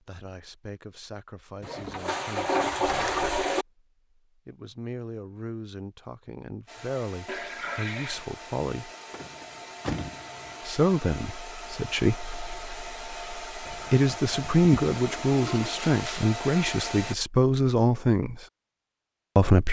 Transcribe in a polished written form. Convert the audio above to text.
that I spake of sacrifices and kings. It was merely a ruse in talking, and verily a useful folly. So then, said she, it is the supreme good which rules in strength, and graciously disposes all things. Often